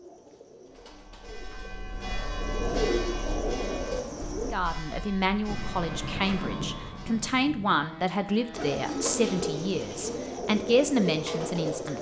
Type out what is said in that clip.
Garden of Emmanuel College, Cambridge, contained one that had lived there 70 years, and Gesner mentions an instance